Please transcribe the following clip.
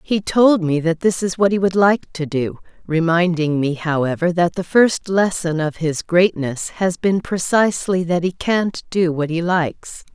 He told me that this is what he would like to do, reminding me, however, that the first lesson of his greatness has been precisely that he can't do what he likes.